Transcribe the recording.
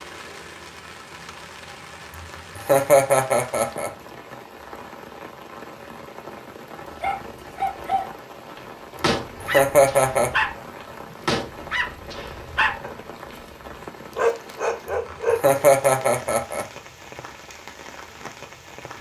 (no speech)